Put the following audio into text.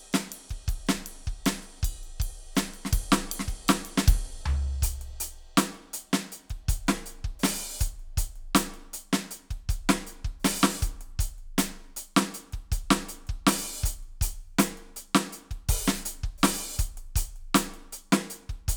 (no speech)